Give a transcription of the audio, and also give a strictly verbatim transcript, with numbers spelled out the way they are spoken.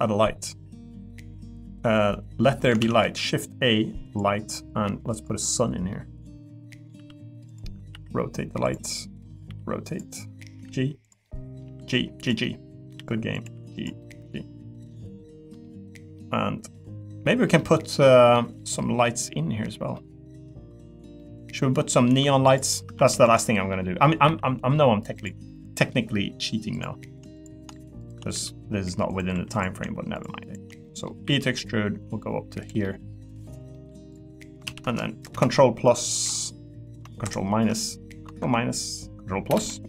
add a light. Uh, let there be light. Shift A, light, and let's put a sun in here. Rotate the light. Rotate. G. G. G. G. Good game. G. G. And maybe we can put uh, some lights in here as well. Should we put some neon lights? That's the last thing I'm gonna do. I mean, I'm, I'm, I know I'm technically, technically cheating now, because this is not within the time frame. But never mind. So E to extrude will go up to here, and then Control plus, Control minus, Control minus, Control plus.